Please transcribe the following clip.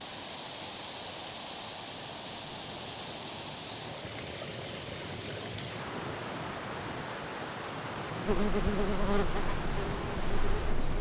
(no speech)